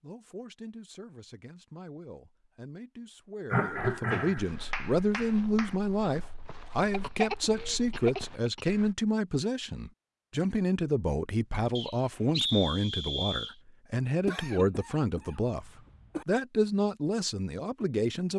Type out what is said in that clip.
though forced into service against my will, and made to swear the oath of allegiance, rather than lose my life, I have kept such secrets as came into my possession." Jumping into the boat, he paddled off once more into the water, and headed toward the front of the bluff. "That does not lessen the obligations of